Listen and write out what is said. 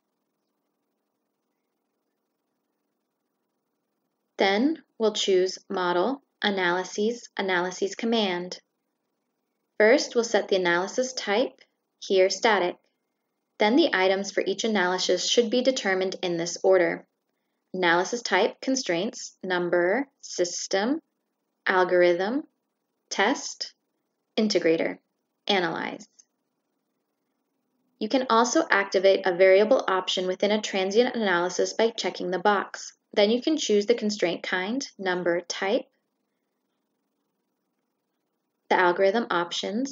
Then we'll choose Model, Analyses, Analyses Command. First, we'll set the analysis type, here static. Then the items for each analysis should be determined in this order. Analysis type constraints, number, system, algorithm, test, integrator, analyze. You can also activate a variable option within a transient analysis by checking the box. Then you can choose the constraint kind, number, type, the algorithm options,